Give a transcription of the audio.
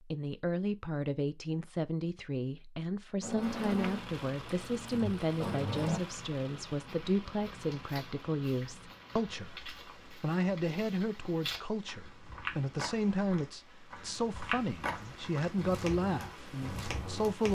In the early part of 1873, and for some time afterward, the system invented by Joseph Stearns was the duplex in practical use. Culture. And I had to head her towards culture. And at the same time, it's so funny. She hadn't got the laugh. And it's so full